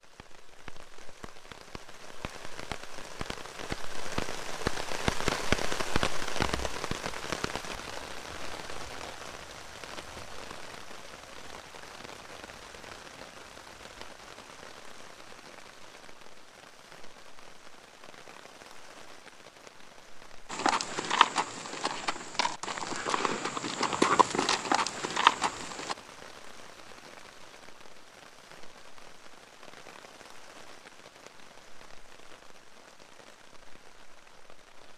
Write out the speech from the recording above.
(no speech)